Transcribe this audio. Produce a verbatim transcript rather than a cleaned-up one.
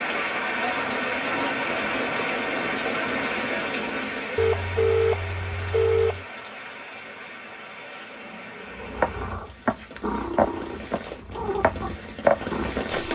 (no speech)